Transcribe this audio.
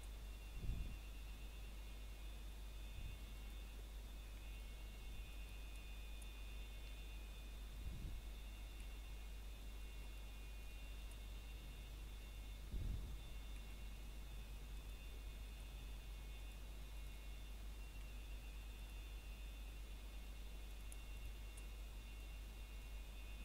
(no speech)